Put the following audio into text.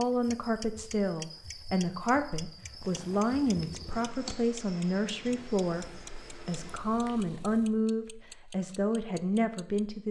on the carpet still, and the carpet was lying in its proper place on the nursery floor, as calm and unmoved as though it had never been to the